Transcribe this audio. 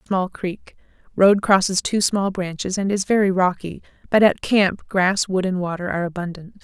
small creek. Road crosses 2 small branches and is very rocky, but at camp grass, wood, and water are abundant.